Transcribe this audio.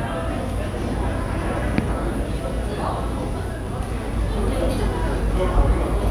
(no speech)